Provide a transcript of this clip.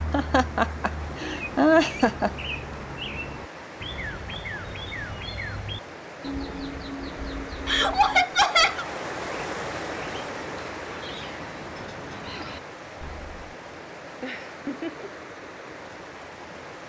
(no speech)